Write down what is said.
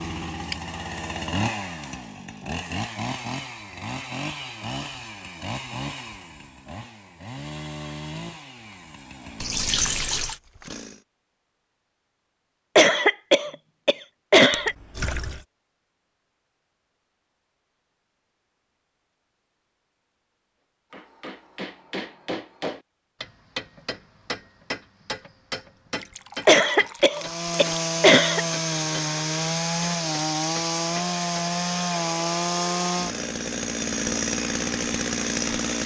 (no speech)